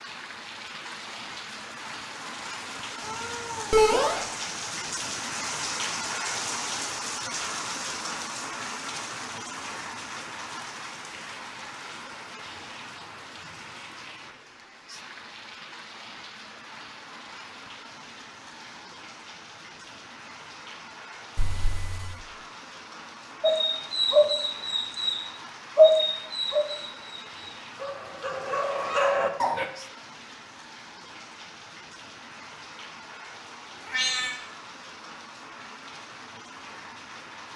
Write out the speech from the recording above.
(no speech)